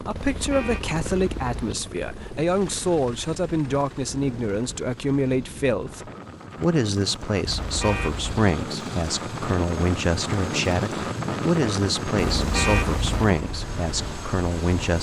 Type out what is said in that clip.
A picture of the Catholic atmosphere. A young soul shut up in darkness and ignorance to accumulate filth. "What is this place, Sulphur Springs?" asked Colonel Winchester of Shattuck. "What is this place, Sulphur Springs?" asked Colonel Winchester.